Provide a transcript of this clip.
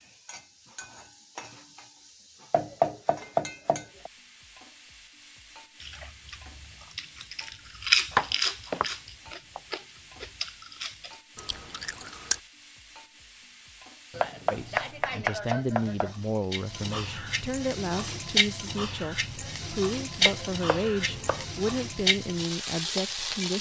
Understand the need of moral reformation. Turned at last to Mrs. Mitchell, who, but for her rage, would have been in an abject condition.